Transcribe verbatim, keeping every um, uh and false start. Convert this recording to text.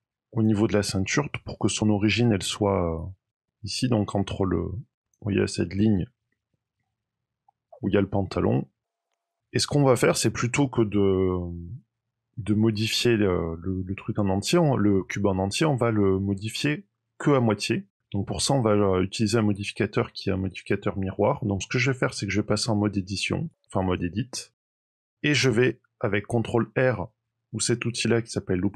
au niveau de la ceinture pour que son origine elle soit ici, donc entre le, vous voyez cette ligne où il y a le pantalon. Et ce qu'on va faire, c'est plutôt que de, de modifier le, le, le truc en entier, le cube en entier, on va le modifier que à moitié. Donc pour ça, on va utiliser un modificateur qui est un modificateur miroir. Donc ce que je vais faire, c'est que je vais passer en mode édition, enfin en mode edit, et je vais, avec contrôle R, ou cet outil-là qui s'appelle Loop